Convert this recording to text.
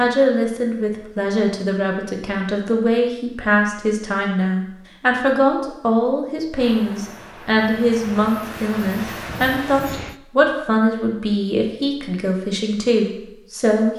Raja listened with pleasure to the rabbit's account of the way he passed his time now, and forgot all his pains and his month's illness, and thought what fun it would be if he could go fishing too. So